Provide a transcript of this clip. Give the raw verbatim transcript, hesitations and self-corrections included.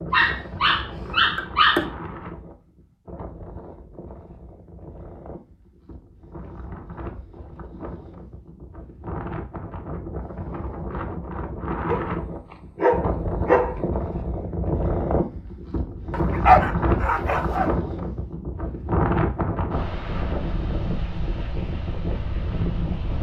(no speech)